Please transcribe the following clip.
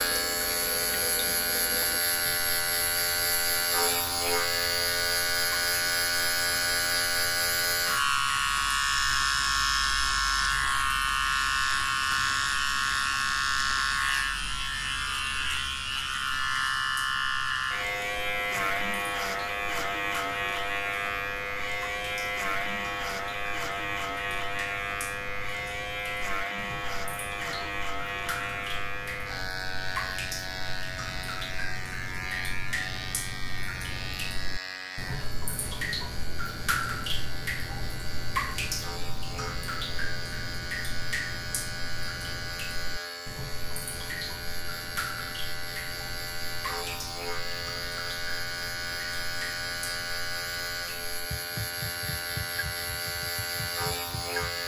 (no speech)